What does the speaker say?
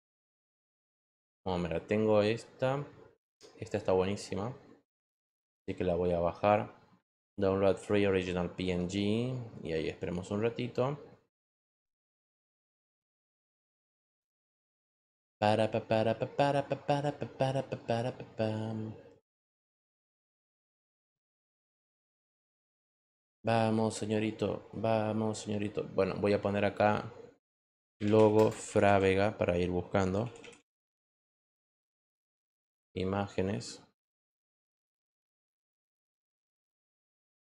Bueno, mira, tengo esta. Esta está buenísima. Así que la voy a bajar. Download free original PNG. Y ahí esperemos un ratito. Vamos, señorito. Vamos, señorito. Bueno, voy a poner acá logo Frávega para ir buscando imágenes.